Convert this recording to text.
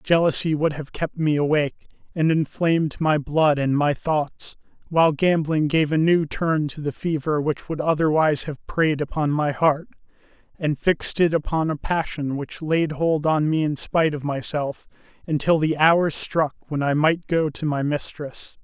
Jealousy would have kept me awake and inflamed my blood and my thoughts, while gambling gave a new turn to the fever which would otherwise have preyed upon my heart, and fixed it upon a passion which laid hold on me in spite of myself, until the hour struck when I might go to my mistress.